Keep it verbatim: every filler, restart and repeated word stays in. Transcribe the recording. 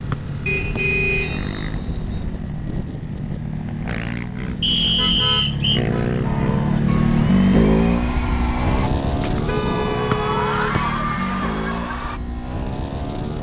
(no speech)